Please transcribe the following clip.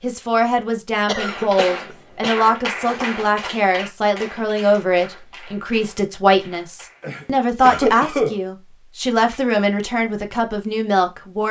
His forehead was damp and cold, and a lock of silken black hair, slightly curling over it, increased its whiteness. "Never thought to ask you." She left the room and returned with a cup of new milk, warm